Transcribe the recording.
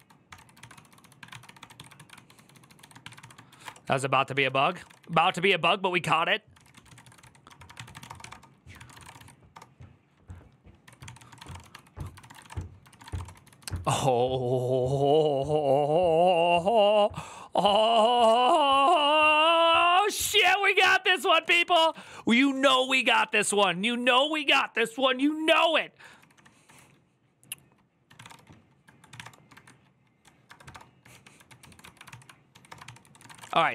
That was about to be a bug. About to be a bug, but we caught it. Oh, shit, we got this one, people. You know we got this one. You know we got this one. You know it. All right.